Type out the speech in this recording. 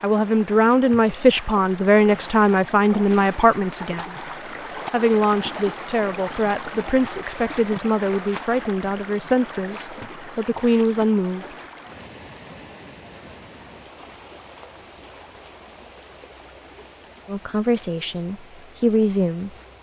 I will have him drowned in my fish pond the very next time I find him in my apartments again." Having launched this terrible threat, the prince expected his mother would be frightened out of her senses, but the queen was unmoved. Conversation, he resumed.